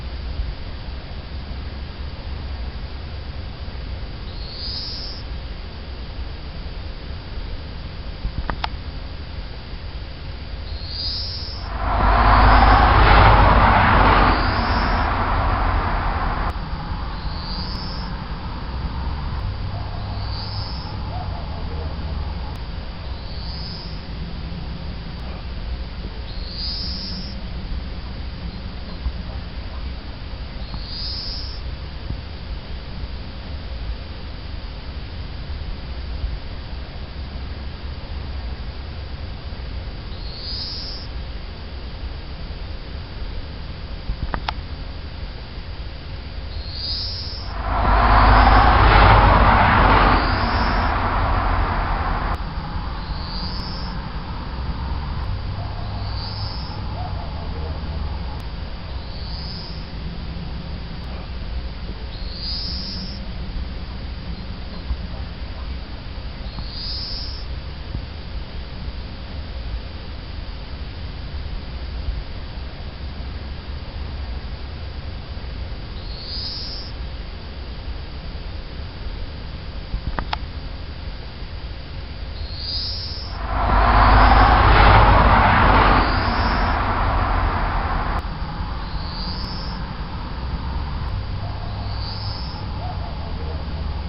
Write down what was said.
(no speech)